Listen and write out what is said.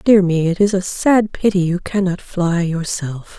Dear me, it is a sad pity you cannot fly yourself.